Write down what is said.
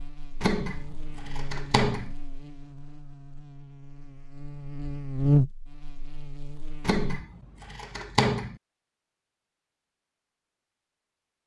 (no speech)